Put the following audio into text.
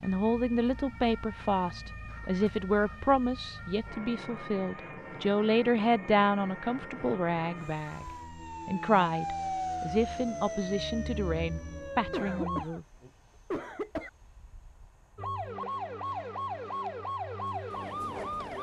and holding the little paper fast, as if it were a promise yet to be fulfilled, Jo laid her head down on a comfortable rag bag and cried, as if in opposition to the rain pattering on the roof.